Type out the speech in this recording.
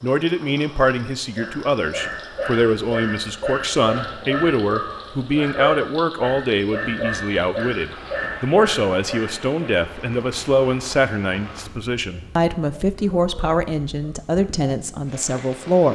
Nor did it mean imparting his secret to others, for there was only Mrs. Cork's son, a widower, who being out at work all day would be easily outwitted. The more so as he was stone deaf and of a slow and saturnine disposition. From a 50 horsepower engine to other tenants on the several floors.